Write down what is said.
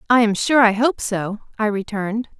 I am sure I hope so, I returned.